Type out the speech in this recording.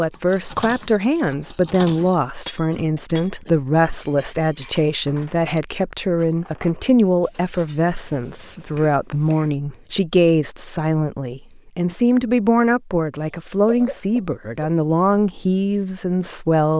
At first clapped her hands, but then lost for an instant the restless agitation that had kept her in a continual effervescence throughout the morning. She gazed silently, and seemed to be borne upward like a floating sea-bird on the long heaves and swells